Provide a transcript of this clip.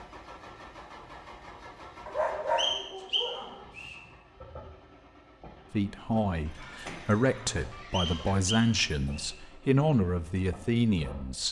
feet high, erected by the Byzantians in honor of the Athenians.